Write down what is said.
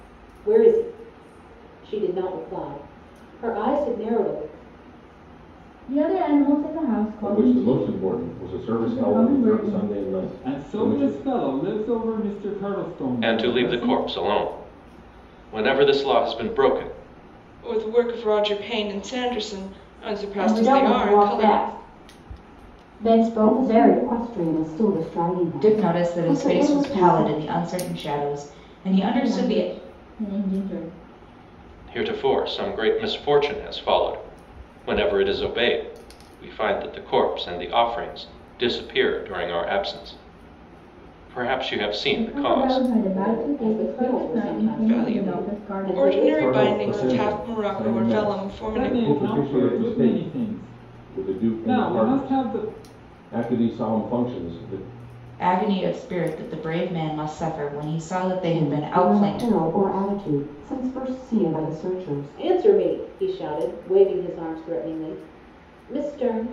Where is he? She did not reply. Her eyes had narrowed a little. The other animals in the house called him. The most important was a service held on the third Sunday in Lent. And so this fellow lives over Mr. Curdlestone. And to leave the corpse alone. Whenever this law has been broken. With the work of Roger Payne and Sanderson, unsurpassed as they are in color. Ben spoke very equestrian and still the striding. Dick noticed that his face was pallid in the uncertain shadows, and he understood the... Heretofore, some great misfortune has followed. Whenever it is obeyed, we find that the corpse and the offerings disappear during our absence. Perhaps you have seen the cause. Valuable. Ordinary bindings of Taft Morocco or vellum form an... Now, we must have the... After these solemn functions, the agony of spirit that the brave man must suffer when he saw that they had been outflanked. Or attitude, since first seen by the searchers. Answer me, he shouted, waving his arms threateningly. Miss Stern,